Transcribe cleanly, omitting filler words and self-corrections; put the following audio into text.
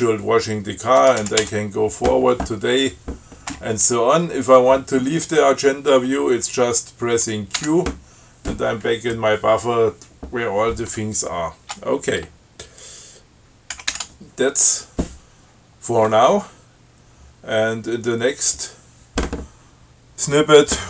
washing the car and I can go forward today and so on. If I want to leave the agenda view, it's just pressing Q and I'm back in my buffer where all the things are. Okay, that's for now, and in the next snippet